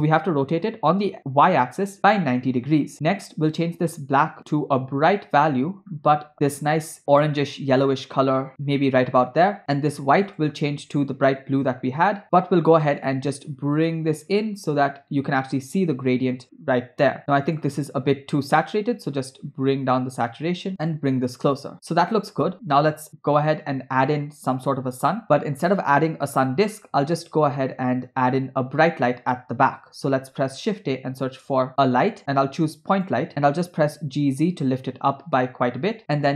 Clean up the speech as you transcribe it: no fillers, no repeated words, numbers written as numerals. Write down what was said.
We have to rotate it on the y-axis by 90 degrees. Next, we'll change this black to a bright value, but this nice orangish yellowish color maybe right about there. And this white will change to the bright blue that we had, but we'll go ahead and just bring this in so that you can actually see the gradient right there. Now I think this is a bit too saturated, so just bring down the saturation and bring this closer. So that looks good. Now let's go ahead and add in some sort of a sun, but instead of adding a sun disk, I'll just go ahead and add in a bright light at the back. So let's press Shift A and search for a light, and I'll choose point light, and I'll just press GZ to lift it up by quite a bit, and then